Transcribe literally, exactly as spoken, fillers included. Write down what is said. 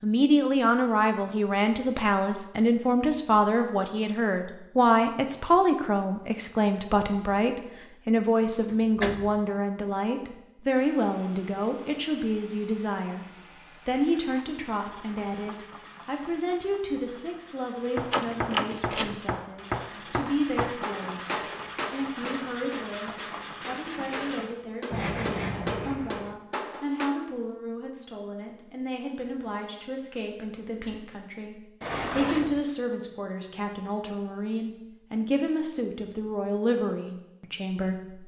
Immediately on arrival, he ran to the palace and informed his father of what he had heard. "Why, it's Polychrome!" exclaimed Button-Bright, in a voice of mingled wonder and delight. "Very well, Indigo, it shall be as you desire." Then he turned to Trot and added, "I present you to the six loveliest snub-nosed princesses, to be their slave." In a few hurried words, Button-Bright related their adventure with the umbrella, and how the Boolooroo had stolen it, and they had been obliged to escape into the Pink Country. Take him to the servants' quarters, Captain Ultramarine, and give him a suit of the royal livery. Chamber.